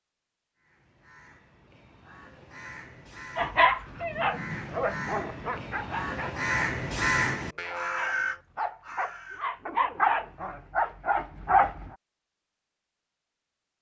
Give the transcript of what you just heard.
(no speech)